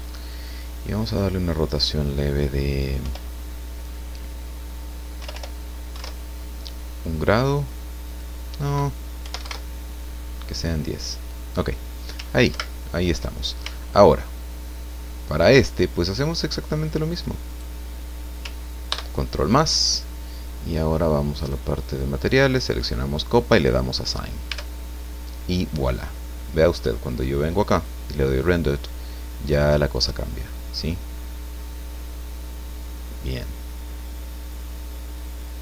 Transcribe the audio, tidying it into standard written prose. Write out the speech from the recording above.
y vamos a darle una rotación leve de 1 grado, no, que sean 10. Ok, ahí estamos. Ahora, para pues hacemos exactamente lo mismo. Control más, y ahora vamos a la parte de materiales, seleccionamos copa y le damos Assign. Y voilà. Vea usted, cuando yo vengo acá y le doy Rendered, ya la cosa cambia, ¿sí? Bien.